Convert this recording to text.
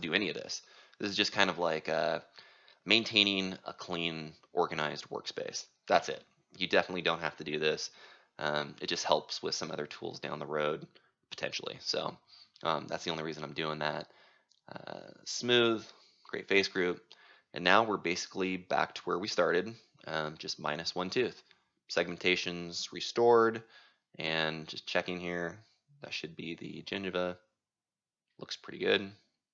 do any of this. This is just kind of like maintaining a clean, organized workspace. That's it. You definitely don't have to do this. It just helps with some other tools down the road, potentially. So that's the only reason I'm doing that. Smooth, great face group. And now we're basically back to where we started, just minus one tooth. Segmentation's restored, and just checking here, that should be the gingiva. Looks pretty good.